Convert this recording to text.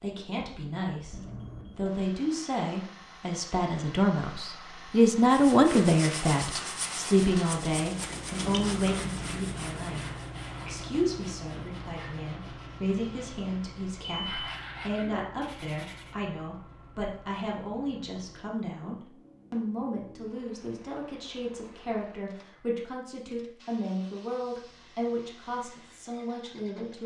They can't be nice, though they do say, as fat as a dormouse. It is not a wonder they are fat, sleeping all day, and only waking to eat all night. Excuse me, sir, replied the man, raising his hand to his cap. I am not up there, I know, but I have only just come down. A moment to lose those delicate shades of character which constitute a man of the world, and which cost so much labor to